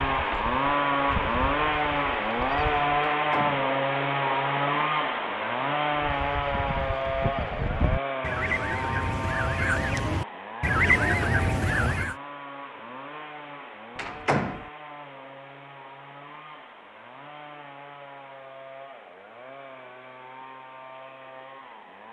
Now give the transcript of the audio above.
(no speech)